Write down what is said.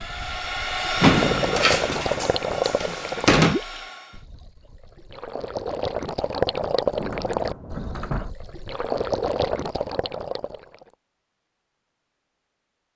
(no speech)